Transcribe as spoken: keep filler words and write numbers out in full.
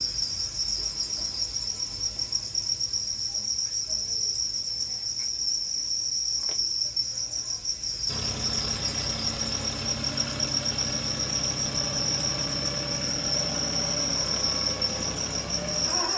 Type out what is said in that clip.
(no speech)